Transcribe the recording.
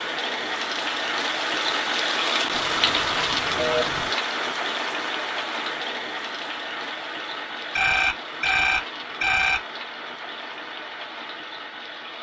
(no speech)